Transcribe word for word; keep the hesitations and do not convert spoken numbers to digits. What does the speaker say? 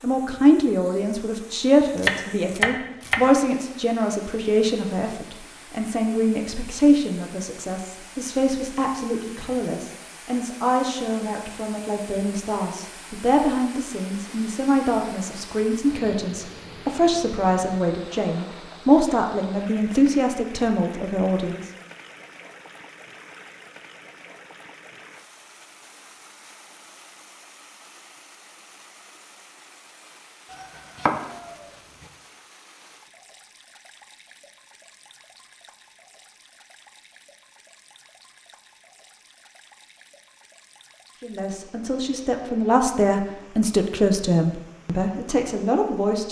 A more kindly audience would have cheered her to the echo, voicing its generous appreciation of her effort and sanguine expectation of her success. His face was absolutely colourless, and his eyes shone out from it like burning stars. But there behind the scenes, in the semi-darkness of screens and curtains, a fresh surprise awaited Jane, more startling than the enthusiastic tumult of her audience. Until she stepped from the last stair and stood close to him. It takes a lot of voice